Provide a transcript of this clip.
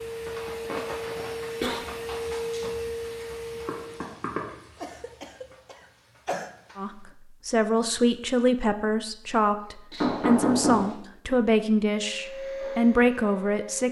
Several sweet chili peppers chopped, and some salt to a baking dish, and break over it 6